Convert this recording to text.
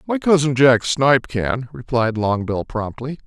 "My cousin Jack Snipe can," replied Long Bill promptly.